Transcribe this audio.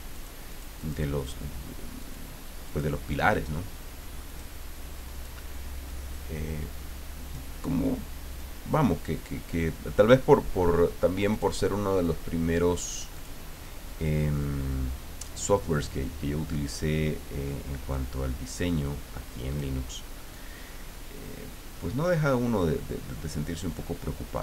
de los pilares, ¿no? Como vamos, que tal vez también por ser uno de los primeros softwares que yo utilicé en cuanto al diseño aquí en Linux, pues no deja uno de sentirse un poco preocupado,